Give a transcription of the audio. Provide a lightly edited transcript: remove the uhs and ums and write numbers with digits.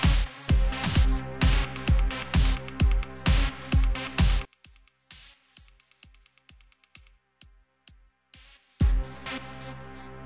(no speech)